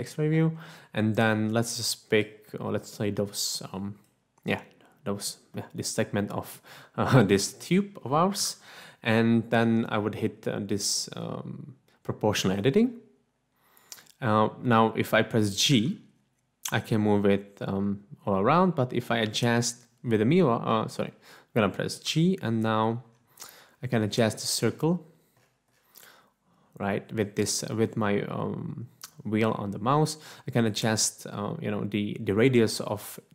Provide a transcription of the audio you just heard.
X-ray view, and then let's just pick, or let's say those, this segment of this tube of ours, and then I would hit this proportional editing. Now, if I press G, I can move it all around, but if I adjust with the mirror, I'm gonna press G, and now I can adjust the circle, right, with this, with my wheel on the mouse. I can adjust, the radius of